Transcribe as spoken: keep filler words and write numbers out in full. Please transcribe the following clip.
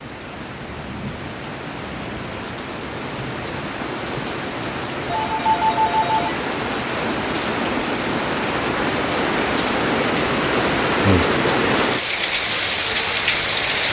Hmm.